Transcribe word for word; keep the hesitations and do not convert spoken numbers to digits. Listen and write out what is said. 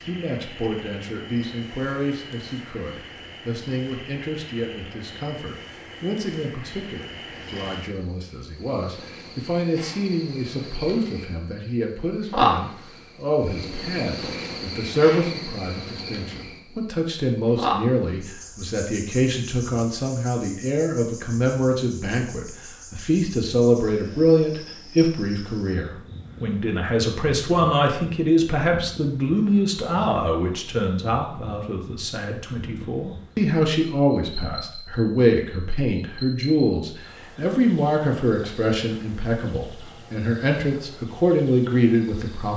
He managed to answer these inquiries as he could, listening with interest yet with discomfort, wincing in particular, dry journalist as he was, to find it seemingly supposed of him that he had put his pen, oh his pen, at the service of private distinction. What touched him most nearly was that the occasion took on somehow the air of a commemorative banquet, a feast to celebrate a brilliant, if brief, career. When dinner has oppressed one, I think it is perhaps the gloomiest hour which turns up out of the sad twenty-four. See how she always passed, her wig, her paint, her jewels, every mark of her expression impeccable, and her entrance accordingly greeted with the proper